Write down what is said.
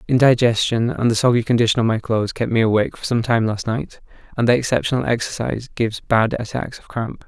Indigestion and the soggy condition of my clothes kept me awake for some time last night, and the exceptional exercise gives bad attacks of cramp.